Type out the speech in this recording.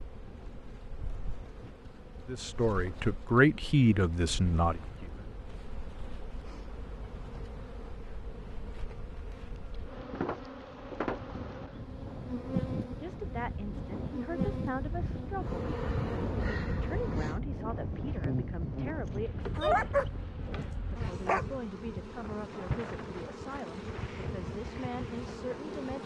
This story took great heed of this naughty human. Just at that instant, he heard the sound of a struggle. Turning around, he saw that Peter had become terribly excited. But he was going to be to cover up their visit to the asylum, because this man in certain dimensions